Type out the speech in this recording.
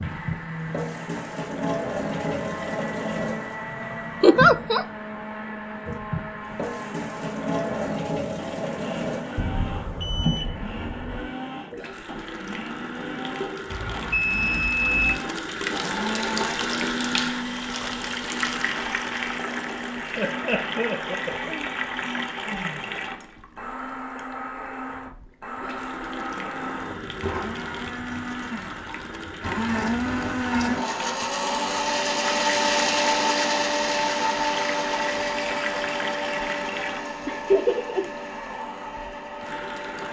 (no speech)